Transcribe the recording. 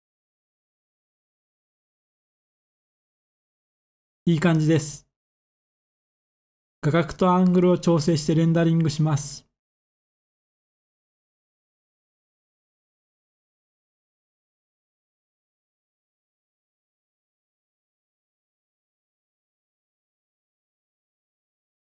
いい感じです。画角とアングルを調整してレンダリングします。